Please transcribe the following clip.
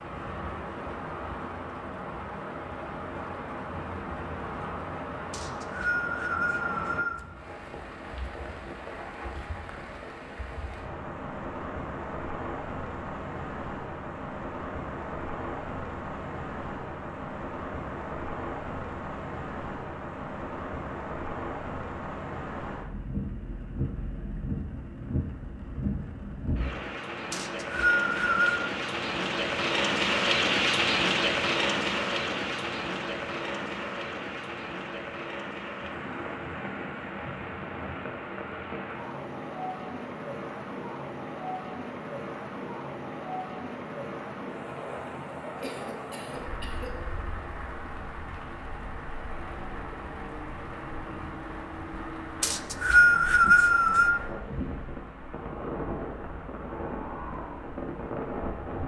(no speech)